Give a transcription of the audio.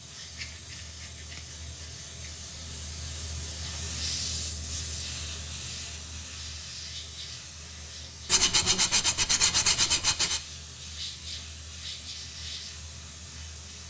(no speech)